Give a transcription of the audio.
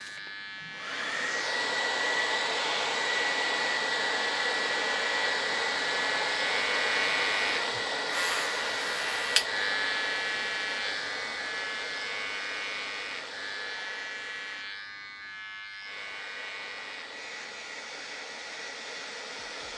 (no speech)